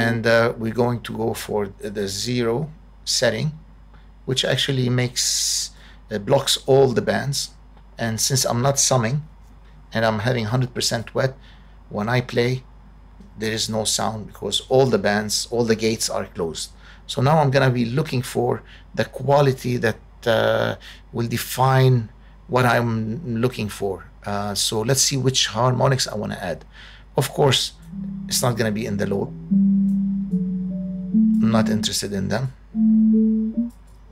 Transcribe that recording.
and we're going to go for the 0 setting, which actually blocks all the bands. And since I'm not summing and I'm having 100% wet, when I play there is no sound because all the bands, all the gates are closed. So now I'm gonna be looking for the quality that will define what I'm looking for. So let's see which harmonics I want to add. Of course, it's not going to be in the low. I'm not interested in them.